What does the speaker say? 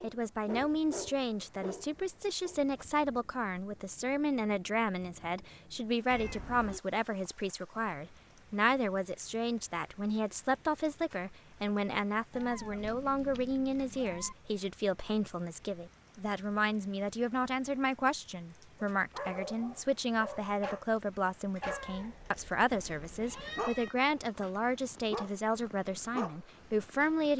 It was by no means strange that a superstitious and excitable Karn with a sermon and a dram in his head should be ready to promise whatever his priest required. Neither was it strange that, when he had slept off his liquor, and when anathemas were no longer ringing in his ears, he should feel painful misgiving. "That reminds me that you have not answered my question," remarked Egerton, switching off the head of a clover blossom with his cane, perhaps for other services, with a grant of the large estate of his elder brother Simon, who firmly